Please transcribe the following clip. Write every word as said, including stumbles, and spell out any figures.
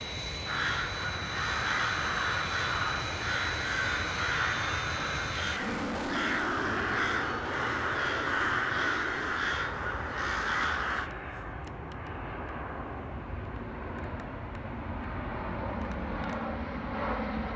(no speech)